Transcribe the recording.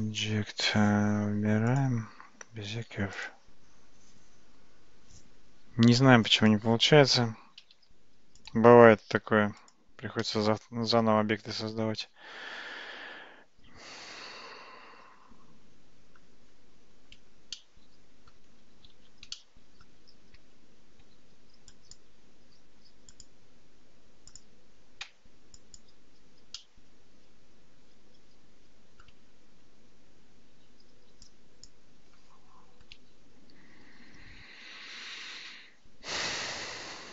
Inject. Выбираем. Безяков. Не знаем, почему не получается. Бывает такое. Приходится заново объекты создавать.